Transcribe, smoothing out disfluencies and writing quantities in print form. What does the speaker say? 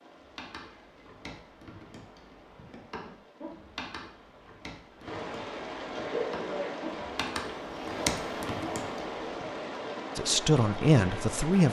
It stood on end. The three of